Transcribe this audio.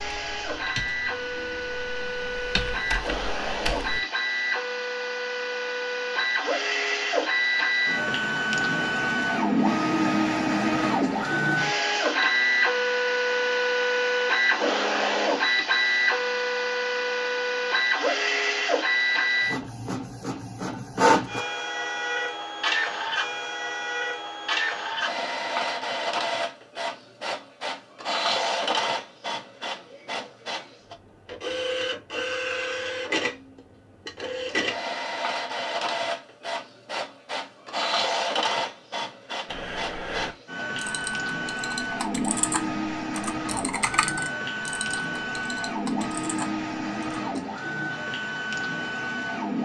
(no speech)